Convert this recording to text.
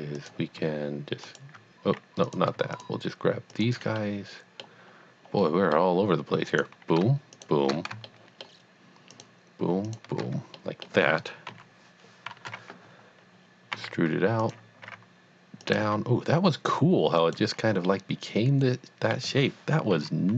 is we can just, oh, no, not that. We'll just grab these guys. Boy, we're all over the place here. Boom, boom, boom, boom, like that. Extrude it out, down. Oh, that was cool how it just kind of like became that shape. That was